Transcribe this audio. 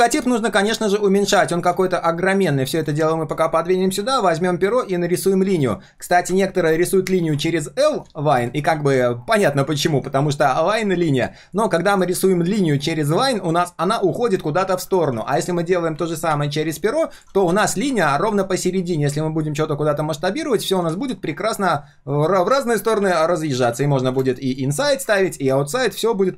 Логотип нужно, конечно же, уменьшать, он какой-то огроменный. Все это дело мы пока подвинем сюда, возьмем перо и нарисуем линию. Кстати, некоторые рисуют линию через L, line, и как бы понятно почему, потому что line линия. Но когда мы рисуем линию через line, у нас она уходит куда-то в сторону. А если мы делаем то же самое через перо, то у нас линия ровно посередине. Если мы будем что-то куда-то масштабировать, все у нас будет прекрасно в разные стороны разъезжаться. И можно будет и inside ставить, и outside, все будет